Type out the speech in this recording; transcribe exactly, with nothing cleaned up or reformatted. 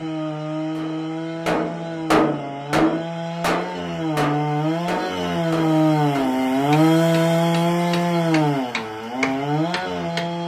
(no speech)